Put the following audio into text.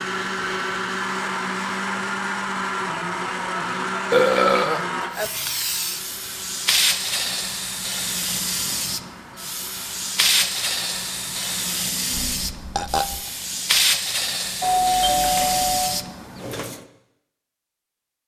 (no speech)